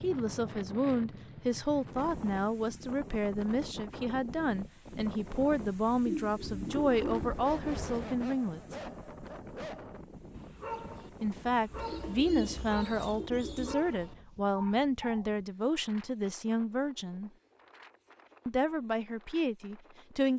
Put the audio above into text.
Heedless of his wound, his whole thought now was to repair the mischief he had done, and he poured the balmy drops of joy over all her silken ringlets. In fact, Venus found her altars deserted, while men turned their devotion to this young virgin. Endeavor by her piety to